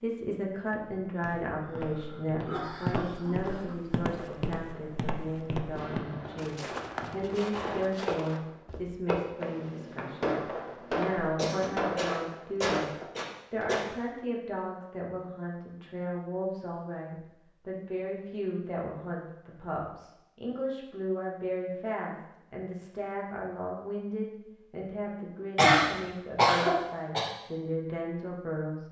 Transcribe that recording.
This is a cut-and-dried operation that requires medical resourceful tactics of name development change, pending, therefore, dismissed within discussion. Now, what are the dogs doing? There are plenty of dogs that will hunt and trail wolves all right, but very few that will hunt the pups. English Blue are very fast, and the stag are long-winded and have the grit to make a great sight in their dens or burrows.